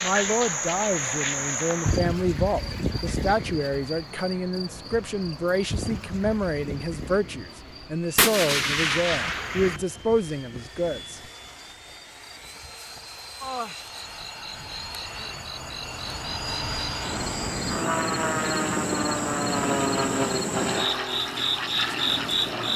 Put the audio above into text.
My Lord Dives remains are in the family vault. The statuaries are cutting an inscription voraciously commemorating his virtues and the sorrows of his heir, who is disposing of his goods.